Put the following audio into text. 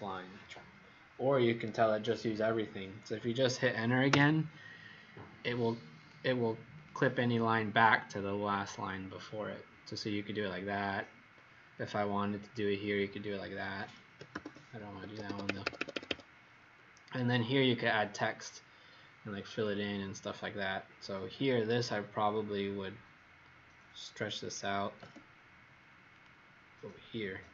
line. Or you can tell it just use everything. So if you just hit enter again, it will clip any line back to the last line before it. So you could do it like that. If I wanted to do it here, you could do it like that. I don't want to do that one though. And then here you could add text and like fill it in and stuff like that. So here, this I probably would stretch this out over here.